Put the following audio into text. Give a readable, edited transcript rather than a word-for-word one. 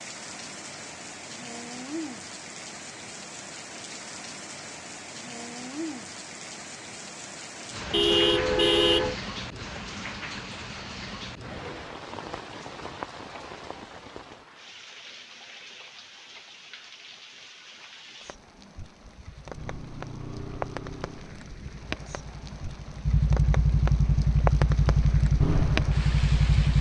(no speech)